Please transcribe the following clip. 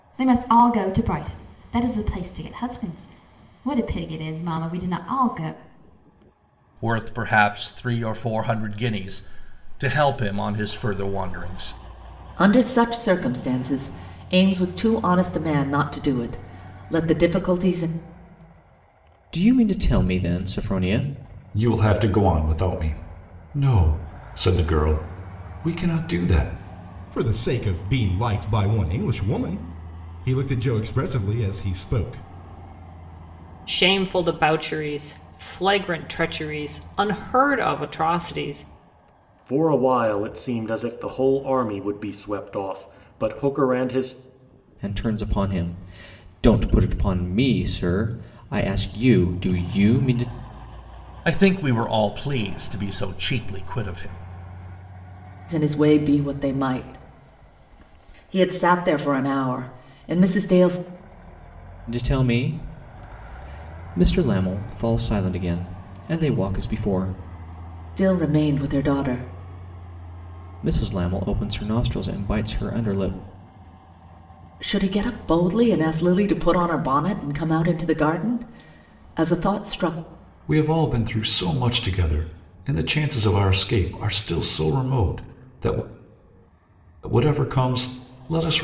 They must all go to Brighton. That is the place to get husbands. What a pity it is, mamma, we did not all go. Worth perhaps 300 or 400 guineas to help him on his further wanderings. Under such circumstances, Ames was too honest a man not to do it. Let the difficulties and... Do you mean to tell me then, Sophronia? You will have to go on without me. No, said the girl. We cannot do that. For the sake of being liked by one English woman. He looked at Joe expressively as he spoke. Shameful debaucheries, flagrant treacheries, unheard of atrocities. For a while it seemed as if the whole army would be swept off, but Hooker and his... And turns upon him. Don't put it upon me, sir. I ask you, do you mean to... I think we were all pleased to be so cheaply quit of him. And his way be what they might. He had sat there for an hour, and Mrs. Dale's... To tell me? Mr. Lamel falls silent again, and they walk as before. Still remained with their daughter. Mrs. Lamel opens her nostrils and bites her underlip. Should he get up boldly and ask Lily to put on her bonnet and come out into the garden? As a thought struck... We have all been through so much together, and the chances of our escape are still so remote, that whatever comes, let us